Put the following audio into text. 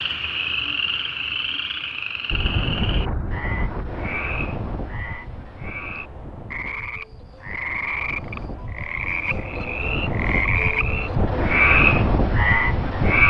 (no speech)